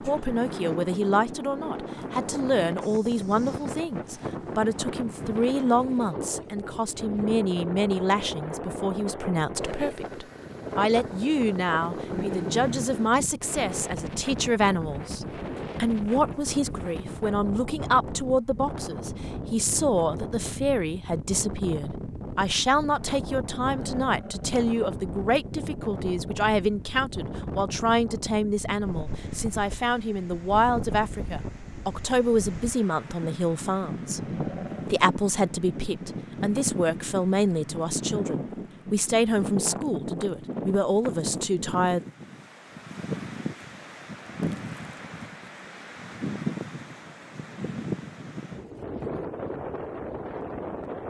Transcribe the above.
Poor Pinocchio, whether he liked it or not, had to learn all these wonderful things, but it took him 3 long months and cost him many, many lashings before he was pronounced perfect. I let you now be the judges of my success as a teacher of animals. And what was his grief when, on looking up toward the boxes, he saw that the fairy had disappeared. I shall not take your time tonight to tell you of the great difficulties which I have encountered while trying to tame this animal since I found him in the wilds of Africa. October was a busy month on the hill farms. The apples had to be picked, and this work fell mainly to us children. We stayed home from school to do it. We were all of us too tired.